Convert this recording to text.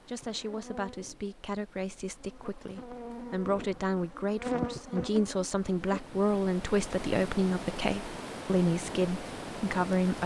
Just as she was about to speak, Kadok raised his stick quickly and brought it down with great force, and Jean saw something black whirl and twist at the opening of the cave, pulling his skin and covering